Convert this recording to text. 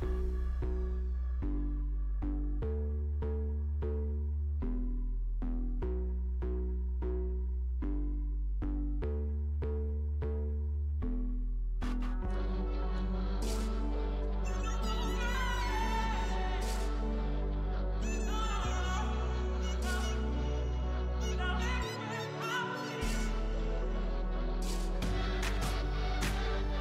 (no speech)